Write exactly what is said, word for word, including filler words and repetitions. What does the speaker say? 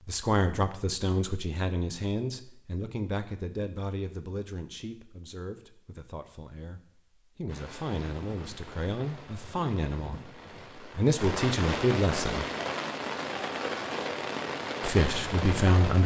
The squire dropped the stones which he had in his hands, and looking back at the dead body of the belligerent sheep, observed, with a thoughtful air, "He was a fine animal, Mister Crayon, a fine animal, and this will teach him a good lesson." Fish will be found under